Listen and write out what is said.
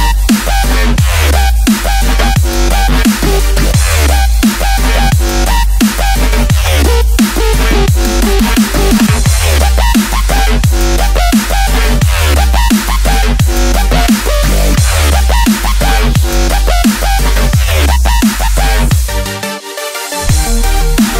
(no speech)